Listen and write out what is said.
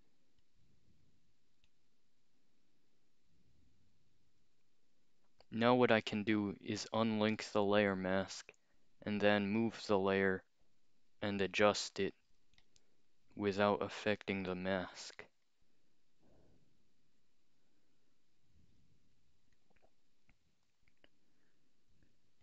Now what I can do is unlink the layer mask and then move the layer and adjust it without affecting the mask.